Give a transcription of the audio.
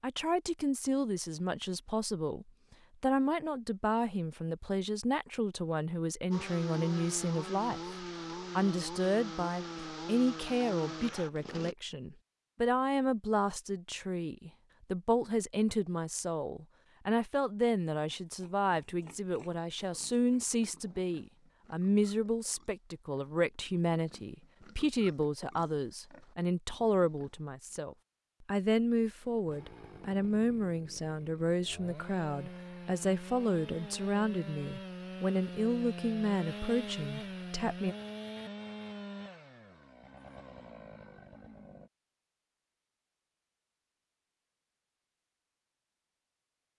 I tried to conceal this as much as possible, that I might not debar him from the pleasures natural to one who was entering on a new scene of life, undisturbed by any care or bitter recollection. But I am a blasted tree. The bolt has entered my soul, and I felt then that I should survive to exhibit what I shall soon cease to be, a miserable spectacle of wrecked humanity, pitiable to others, and intolerable to myself. I then moved forward, and a murmuring sound arose from the crowd as they followed and surrounded me, when an ill-looking man approaching tapped me.